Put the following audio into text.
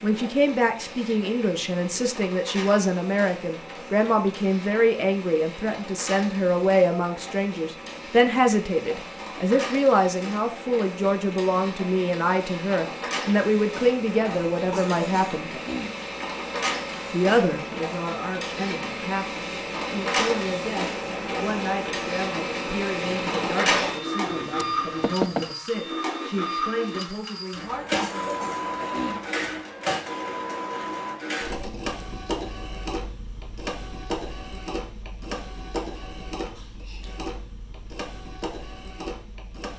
When she came back speaking English and insisting that she was an American, Grandma became very angry and threatened to send her away among strangers, then hesitated, as if realizing how fully Georgia belonged to me and I to her, and that we would cling together whatever might happen. The other was our arch enemy, Catherine. She told me of death. One night, as Grandma was peering into the darkness to see the light coming home to the sick, she exclaimed impulsively, "Hark!"